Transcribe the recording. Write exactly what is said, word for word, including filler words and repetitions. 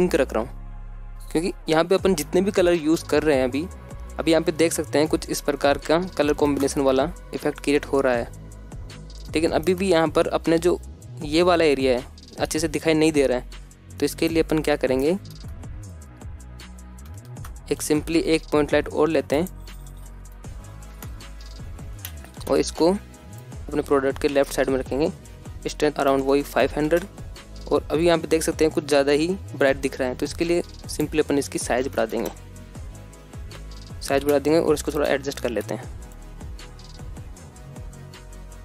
Pink रख रहा हूँ, क्योंकि यहाँ पे अपन जितने भी कलर यूज़ कर रहे हैं अभी अभी यहाँ पे देख सकते हैं कुछ इस प्रकार का कलर कॉम्बिनेशन वाला इफेक्ट क्रिएट हो रहा है। लेकिन अभी भी यहाँ पर अपने जो ये वाला एरिया है अच्छे से दिखाई नहीं दे रहा है, तो इसके लिए अपन क्या करेंगे, एक सिंपली एक पॉइंट लाइट और लेते हैं और इसको अपने प्रोडक्ट के लेफ्ट साइड में रखेंगे, स्ट्रेंथ अराउंड वही फाइव हंड्रेड। और अभी यहाँ पे देख सकते हैं कुछ ज़्यादा ही ब्राइट दिख रहा है, तो इसके लिए सिंपली अपन इसकी साइज़ बढ़ा देंगे साइज़ बढ़ा देंगे और इसको थोड़ा एडजस्ट कर लेते हैं।